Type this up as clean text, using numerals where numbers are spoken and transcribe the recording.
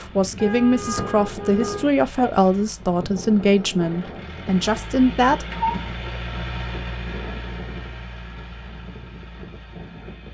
was giving Mrs. Croft the history of her eldest daughter's engagement, and just in that